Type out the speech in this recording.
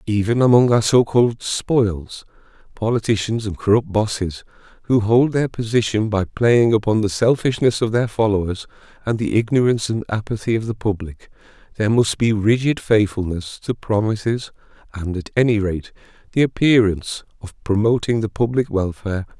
Even among our so-called spoils, politicians and corrupt bosses who hold their position by playing upon the selfishness of their followers and the ignorance and apathy of the public, there must be rigid faithfulness to promises and, at any rate, the appearance of promoting the public welfare